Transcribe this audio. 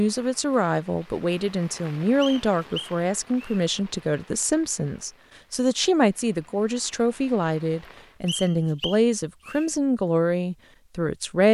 news of its arrival, but waited until nearly dark before asking permission to go to the Simpsons, so that she might see the gorgeous trophy lighted and sending a blaze of crimson glory through its red